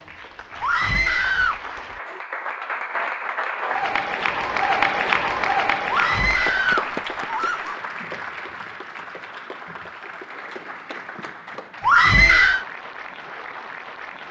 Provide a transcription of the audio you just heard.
(no speech)